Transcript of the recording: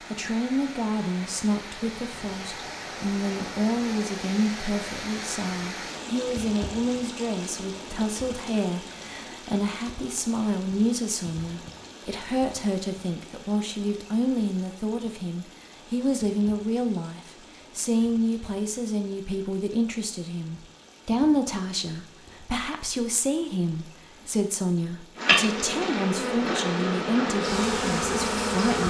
A tree in the garden snapped with the frost, and when the earl was again perfectly silent, he was in a woman's dress with tousled hair, and a happy smile news us on them. It hurt her to think that while she lived only in the thought of him, he was living a real life, seeing new places and new people that interested him. "Down, Natasha. Perhaps you'll see him," said Sonia. "To tell one's fortune in the empty bathhouse is frightening."